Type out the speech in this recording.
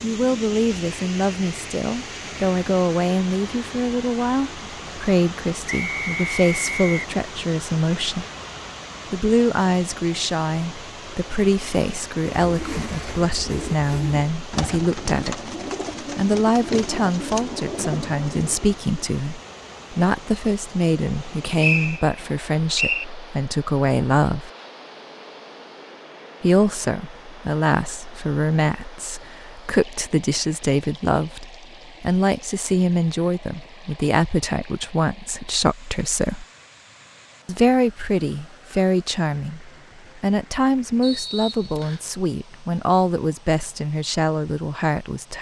You will believe this and love me still, though I go away and leave you for a little while? Prayed Christie, with a face full of treacherous emotion. The blue eyes grew shy, the pretty face grew eloquent with blushes now and then as he looked at it, and the lively tongue faltered sometimes in speaking to her. Not the first maiden who came but for friendship and took away love. He also, alas for romance, cooked the dishes David loved, and liked to see him enjoy them with the appetite which once had shocked her so. Very pretty, very charming, and at times most lovable and sweet when all that was best in her shallow little heart was touched.